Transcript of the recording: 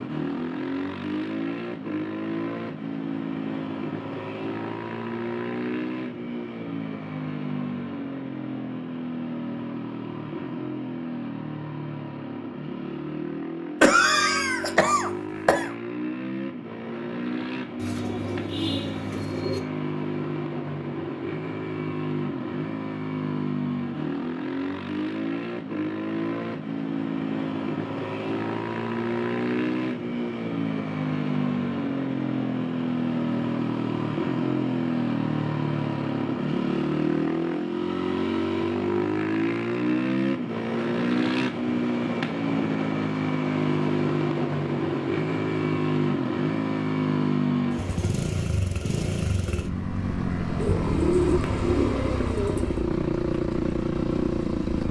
(no speech)